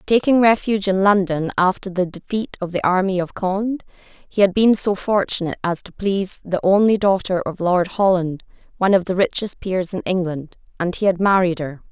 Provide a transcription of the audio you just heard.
Taking refuge in London after the defeat of the army of Conde, he had been so fortunate as to please the only daughter of Lord Holland, one of the richest peers in England, and he had married her.